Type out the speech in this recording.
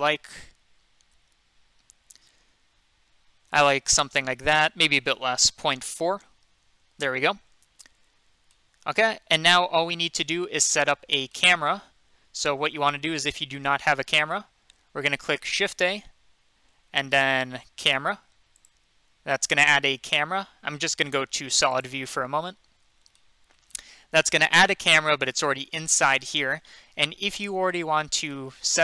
like something like that, maybe a bit less, 0.4. There we go. Okay, and now all we need to do is set up a camera. So what you want to do is, if you do not have a camera, we're going to click Shift-A and then Camera. That's going to add a camera. I'm just going to go to Solid View for a moment. That's going to add a camera, but it's already inside here. And if you already want to set